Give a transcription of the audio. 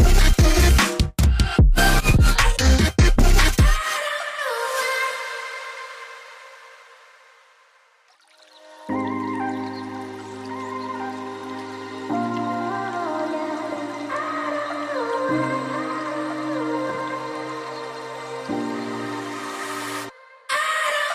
(no speech)